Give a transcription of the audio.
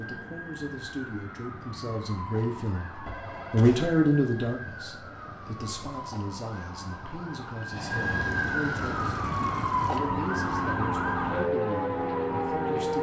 The corners of the studio draped themselves in gray film, and retired into the darkness, that the spots in his eyes and the pains across his head told tales. At his layers were high beneath and farther still